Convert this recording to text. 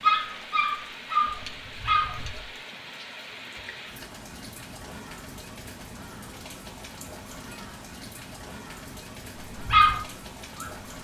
(no speech)